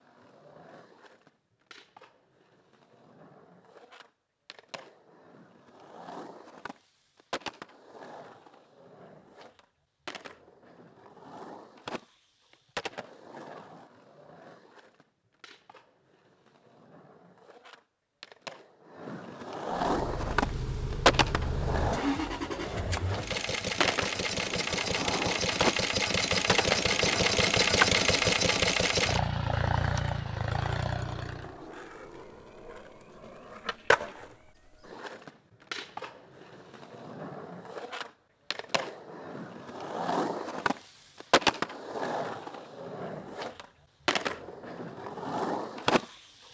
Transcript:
(no speech)